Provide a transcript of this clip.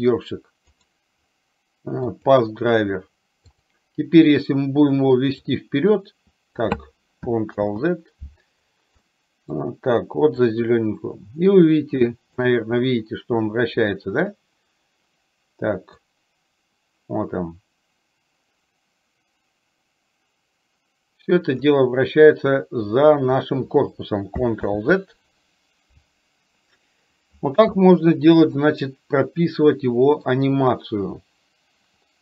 ёршик. Pass драйвер. Теперь, если мы будем его ввести вперед, так, Ctrl-Z, так, вот за зелененькую. И вы видите, наверное, видите, что он вращается, да? Так, вот он. Все это дело вращается за нашим корпусом. Ctrl-Z. Вот так можно делать, значит, прописывать его анимацию.